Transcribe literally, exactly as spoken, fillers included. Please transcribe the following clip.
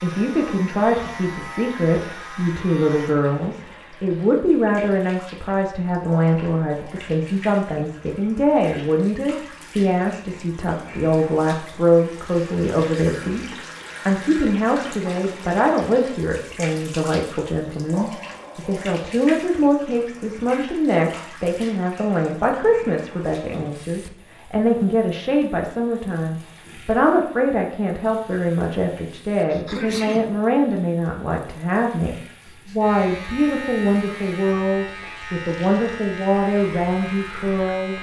If you could contrive to keep a secret, you two little girls, it would be rather a nice surprise to have the lamp arrive at the Simpsons on Thanksgiving Day, wouldn't it? He asked as he tucked the old black robe closely over their feet. I'm keeping house today, but I don't live here, exclaimed the delightful gentleman. If they sell two hundred more cakes this month and next, they can have the lamp by Christmas, Rebecca answered, and they can get a shade by summertime. But I'm afraid I can't help very much after today, because my Aunt Miranda may not like to have me. Why, beautiful, wonderful world, with the wonderful water round you curled,